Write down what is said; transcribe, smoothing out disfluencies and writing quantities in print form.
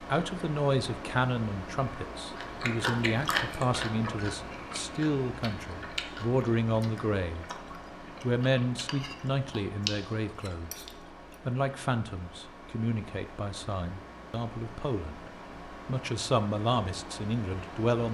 Out of the noise of cannon and trumpets, he was in the act of passing into this still country, bordering on the grave, where men sleep nightly in their grave clothes, and like phantoms communicate by sign. Example of Poland, much as some alarmists in England dwell on